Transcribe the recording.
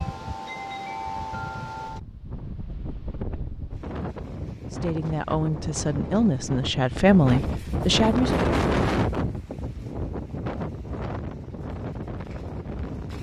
stating that owing to sudden illness in the Shad family, the Shad music